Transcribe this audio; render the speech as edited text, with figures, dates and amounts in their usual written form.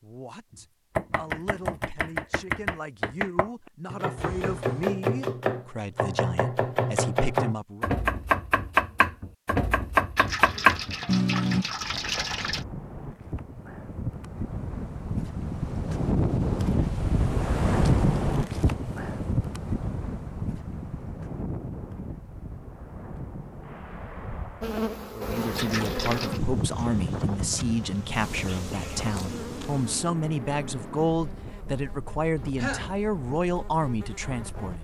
What? A little penny chicken like you, not afraid of me? Cried the giant as he picked him up. Later to be a part of Hope's army in the siege and capture of that town. Home so many bags of gold that it required the entire royal army to transport it.